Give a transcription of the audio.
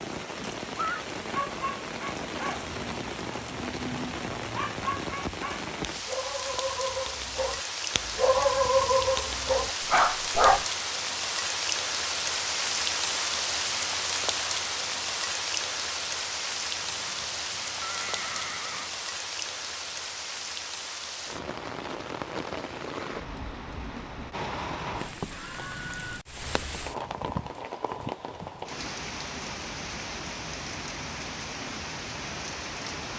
(no speech)